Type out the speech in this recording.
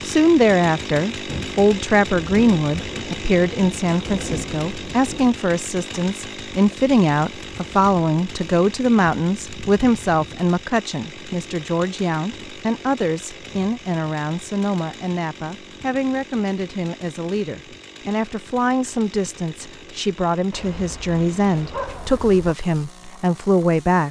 Soon thereafter, Old Trapper Greenwood appeared in San Francisco asking for assistance in fitting out a following to go to the mountains with himself and McCutcheon, Mr. George Yount, and others in and around Sonoma and Napa, having recommended him as a leader. And after flying some distance, she brought him to his journey's end, took leave of him, and flew away back.